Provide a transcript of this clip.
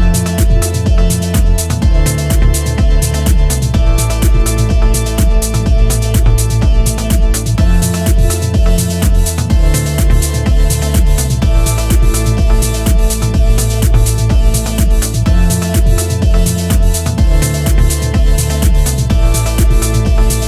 (no speech)